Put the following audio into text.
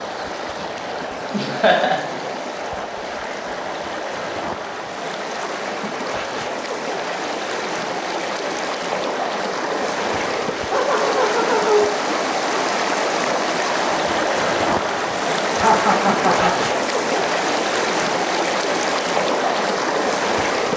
(no speech)